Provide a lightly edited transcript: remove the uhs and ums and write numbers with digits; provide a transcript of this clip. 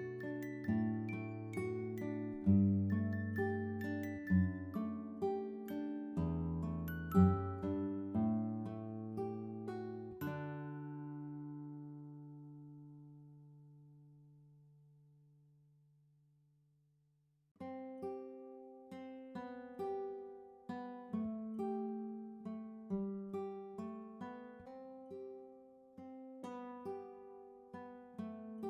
(no speech)